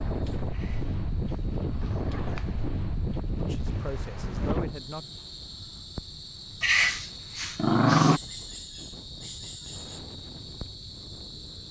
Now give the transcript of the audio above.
Watch its process as though it had not.